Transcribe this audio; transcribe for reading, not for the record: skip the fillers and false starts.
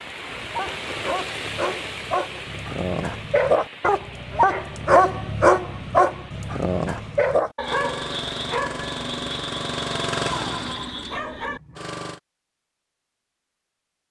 (no speech)